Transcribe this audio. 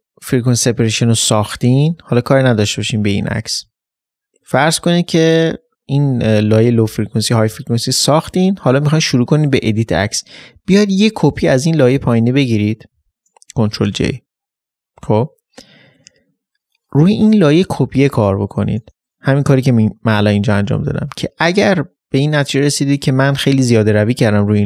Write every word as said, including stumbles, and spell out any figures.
فرکانسی سپریشن رو ساختین، حالا کاری نداشته باشین به این عکس. فرض کنید که این لایه لو فرکانسی های فرکانسی ساختین، حالا میخواین شروع کنین به ادیت عکس. بیاید یه کپی از این لایه پایینی بگیرید، کنترل جی. خب روی این لایه کپی کار بکنید، همین کاری که من الان اینجا انجام دادم، که اگر به این نتیجه رسیدید که من خیلی زیاده روی کردم روی